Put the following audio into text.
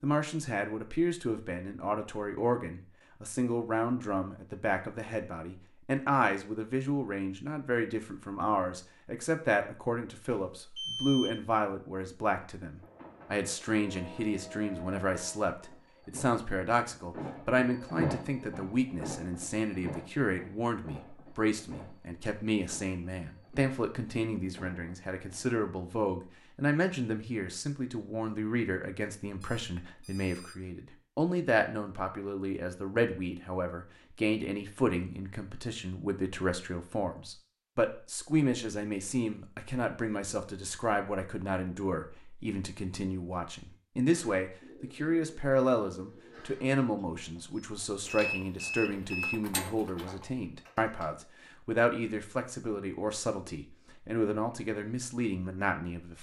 The Martians had what appears to have been an auditory organ, a single round drum at the back of the head body, and eyes with a visual range not very different from ours, except that, according to Phillips, blue and violet were as black to them. I had strange and hideous dreams whenever I slept. It sounds paradoxical, but I am inclined to think that the weakness and insanity of the curate warned me, braced me, and kept me a sane man. The pamphlet containing these renderings had a considerable vogue, and I mention them here simply to warn the reader against the impression they may have created. Only that known popularly as the red weed, however, gained any footing in competition with the terrestrial forms. But, squeamish as I may seem, I cannot bring myself to describe what I could not endure, even to continue watching. In this way, the curious parallelism to animal motions, which was so striking and disturbing to the human beholder, was attained. Tripods, without either flexibility or subtlety, and with an altogether misleading monotony of the